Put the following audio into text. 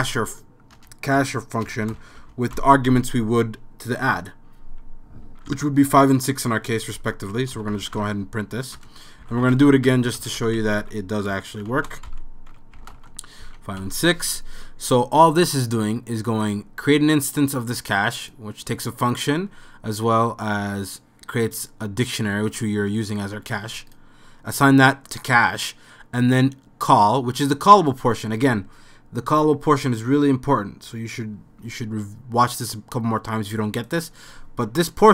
cacher function with the arguments we would to the add, which would be 5 and 6 in our case respectively. So we're going to just go ahead and print this, and we're going to do it again just to show you that it does actually work. 5 and 6. So all this is doing is create an instance of this cache, which takes a function as well as creates a dictionary, which we are using as our cache, assign that to cache, and then call, which is the callable portion. Again, the callable portion is really important, so you should watch this a couple more times if you don't get this. But this portion